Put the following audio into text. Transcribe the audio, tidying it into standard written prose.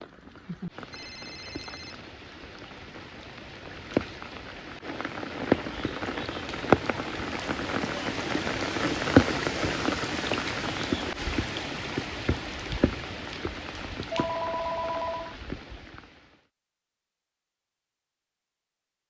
(no speech)